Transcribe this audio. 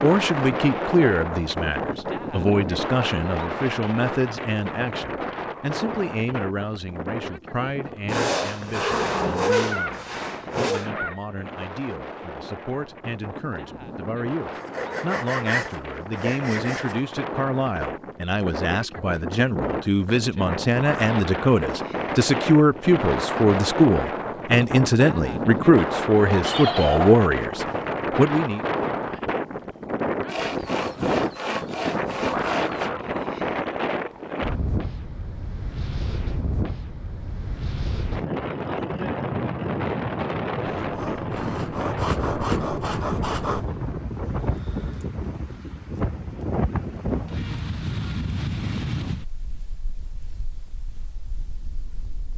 Or should we keep clear of these matters, avoid discussion of official methods and action, and simply aim at arousing racial pride and ambition in real life, building up a modern ideal for the support and encouragement of our youth? Not long afterward, the game was introduced at Carlisle, and I was asked by the General to visit Montana and the Dakotas to secure pupils for the school, and incidentally, recruits for his football Warriors. What we need...